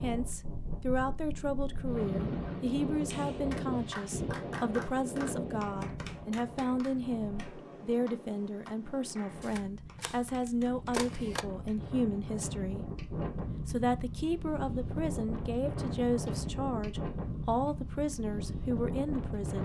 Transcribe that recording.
Hence, throughout their troubled career, the Hebrews have been conscious of the presence of God and have found in Him their defender and personal friend, as has no other people in human history. So that the keeper of the prison gave to Joseph's charge all the prisoners who were in the prison,